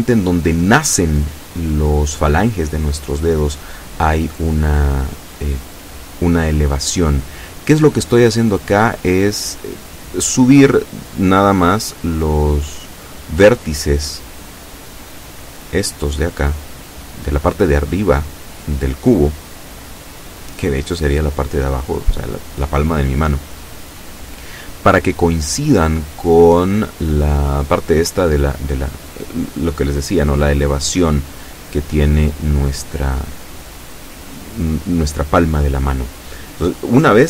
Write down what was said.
en donde nacen los falanges de nuestros dedos hay una elevación. ¿Qué es lo que estoy haciendo acá? Es subir nada más los vértices, estos de acá, de la parte de arriba del cubo, que de hecho sería la parte de abajo, o sea, la palma de mi mano, para que coincidan con la parte esta de lo que les decía, ¿no? La elevación que tiene nuestra palma de la mano. Entonces, una vez